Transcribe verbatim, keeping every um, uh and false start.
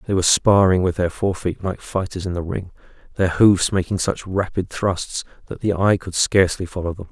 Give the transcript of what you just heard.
They were sparring with their forefeet like fighters in the ring, their hooves making such rapid thrusts that the eye could scarcely follow them.